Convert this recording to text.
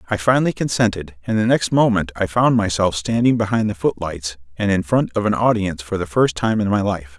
I finally consented, and the next moment I found myself standing behind the footlights and in front of an audience for the first time in my life.